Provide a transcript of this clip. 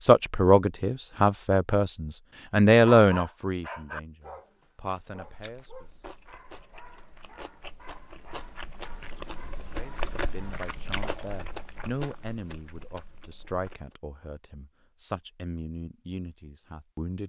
Such prerogatives have fair persons, and they alone are free from danger. Parthenopaeus was placed had been by chance there. No enemy would offer to strike at or hurt him. Such immunities hath wounded